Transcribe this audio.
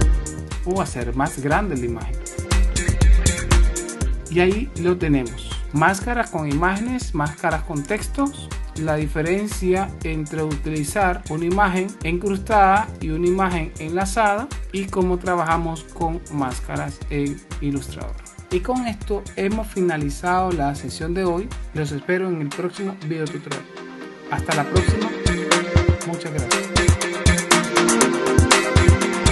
o hacer más grande la imagen. Y ahí lo tenemos, máscaras con imágenes, máscaras con textos. La diferencia entre utilizar una imagen incrustada y una imagen enlazada, y cómo trabajamos con máscaras en Illustrator. Y con esto hemos finalizado la sesión de hoy. Los espero en el próximo video tutorial. Hasta la próxima. Muchas gracias.